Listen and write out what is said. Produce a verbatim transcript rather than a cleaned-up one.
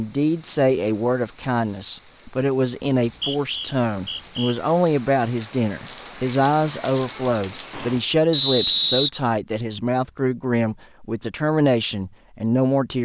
did say a word of kindness, but it was in a forced tone, and was only about his dinner. His eyes overflowed, but he shut his lips so tight that his mouth grew grim with determination, and no more tears